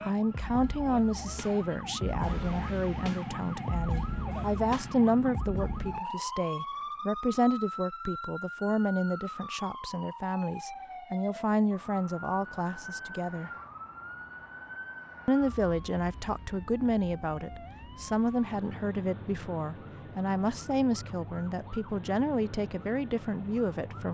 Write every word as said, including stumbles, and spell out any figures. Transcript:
"I'm counting on Missus Savor," she added in a hurried undertone to Annie. "I've asked a number of the work people to stay, representative work people, the foremen in the different shops and their families, and you'll find your friends of all classes together. I'm in the village and I've talked to a good many about it. Some of them hadn't heard of it before, and I must say, Miss Kilburn, that people generally take a very different view of it from